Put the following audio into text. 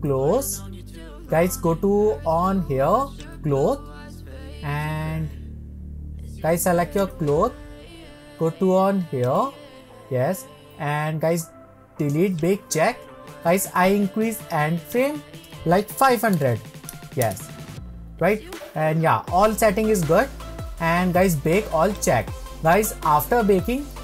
close. Guys, go to on here, cloth, and guys select your cloth, go to on here, yes, and guys delete big check. Guys, I increase end frame like 500, yes, right, and yeah, all setting is good, and guys bake all check. Guys, after baking